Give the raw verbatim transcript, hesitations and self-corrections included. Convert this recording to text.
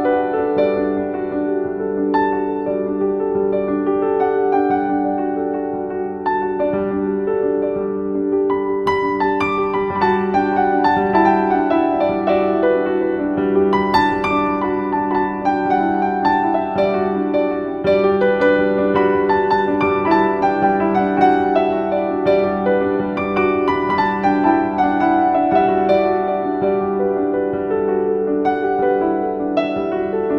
(no speech)